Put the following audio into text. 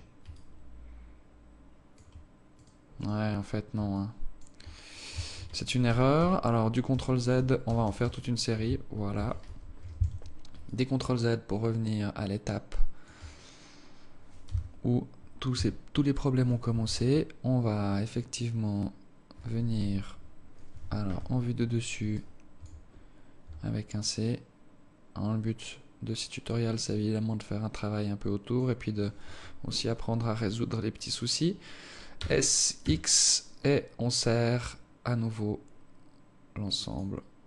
Ouais, en fait, non. Hein. C'est une erreur. Alors, du CTRL Z, on va en faire toute une série. Voilà. Des CTRL Z pour revenir à l'étape où tous les problèmes ont commencé. On va effectivement venir, alors, en vue de dessus, avec un C. Le but de ces tutoriels, c'est évidemment de faire un travail un peu autour et puis de aussi apprendre à résoudre les petits soucis. SX et on serre à nouveau l'ensemble